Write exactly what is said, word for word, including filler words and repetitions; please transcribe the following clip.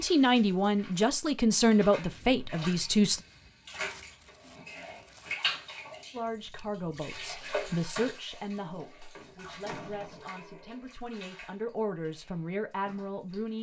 nineteen ninety-one, justly concerned about the fate of these two large cargo boats, the Search and the Hope, which left rest on September twenty-eighth under orders from Rear Admiral Bruni